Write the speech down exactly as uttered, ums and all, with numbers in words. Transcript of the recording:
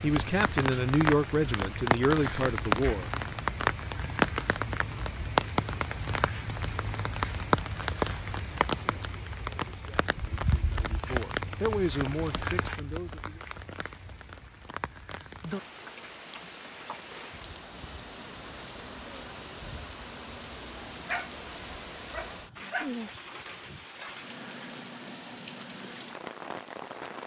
He was captain in a New York regiment in the early part of the war. Their ways are more fixed than those of the...